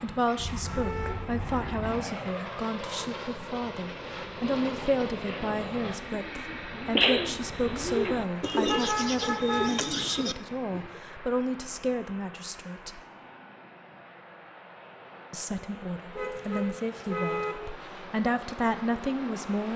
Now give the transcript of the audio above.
And while she spoke, I thought how Elzevir had gone to shoot her father, and only failed of it by a hair's breadth; and yet she spoke so well, I thought he never really meant to shoot at all, but only to scare the magistrate. Set in order, and then safely walled up, and after that nothing was more